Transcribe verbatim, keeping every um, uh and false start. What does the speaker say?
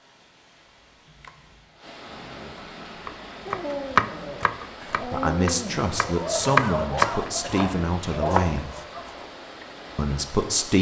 But I mistrust that someone's put Stephen out of the way. Someone's put Stephen